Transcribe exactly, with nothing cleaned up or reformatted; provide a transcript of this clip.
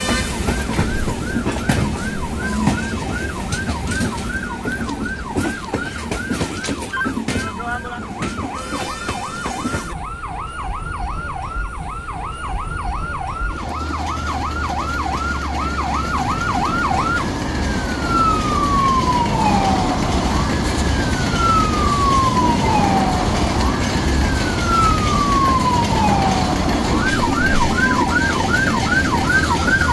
(no speech)